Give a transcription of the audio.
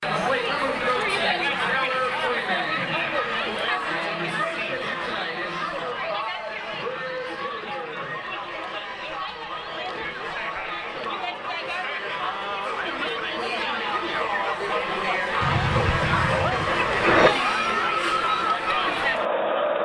(no speech)